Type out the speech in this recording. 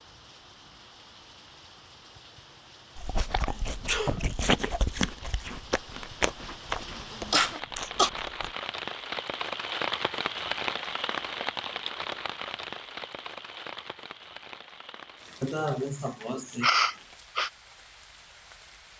Cada vez a voz